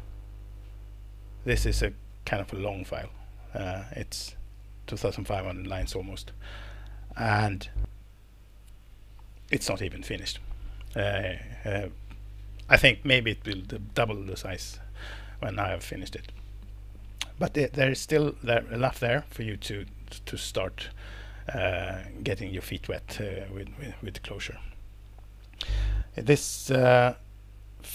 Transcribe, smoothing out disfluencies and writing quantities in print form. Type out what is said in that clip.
This is a kind of a long file. It's 2,500 lines almost, and it's not even finished. I think maybe it will double the size when I have finished it. But there is still enough there for you to start getting your feet wet with Clojure. This